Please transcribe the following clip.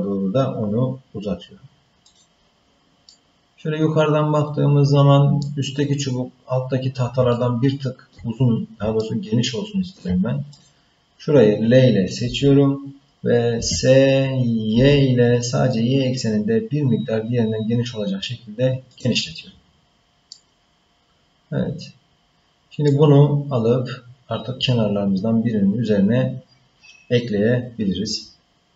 doğruda onu uzatıyorum. Şöyle yukarıdan baktığımız zaman üstteki çubuk alttaki tahtalardan bir tık uzun, daha doğrusu geniş olsun isterim ben. Şurayı L ile seçiyorum ve S, Y ile sadece Y ekseninde bir miktar diğerinden geniş olacak şekilde genişletiyorum. Evet. Şimdi bunu alıp artık kenarlarımızdan birinin üzerine ekleyebiliriz.